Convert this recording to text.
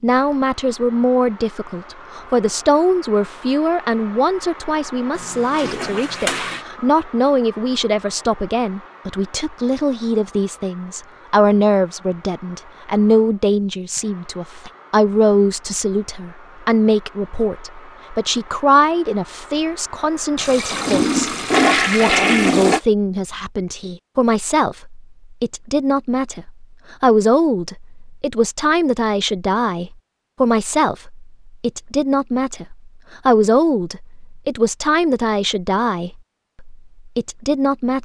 Now matters were more difficult, for the stones were fewer and once or twice we must slide to reach them, not knowing if we should ever stop again. But we took little heed of these things. Our nerves were deadened, and no danger seemed to affect. I rose to salute her and make report, but she cried in a fierce, concentrated voice, "What evil thing has happened here?" For myself, it did not matter. I was old. It was time that I should die. For myself, it did not matter. I was old. It was time that I should die. It did not matter.